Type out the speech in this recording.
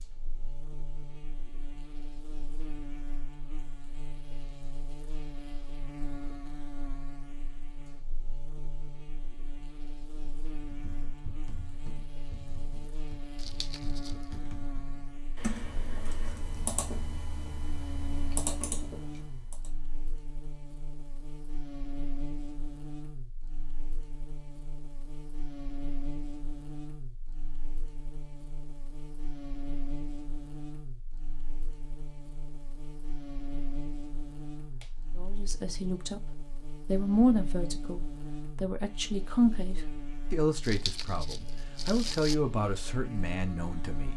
As he looked up, they were more than vertical, they were actually concave. To illustrate this problem, I will tell you about a certain man known to me.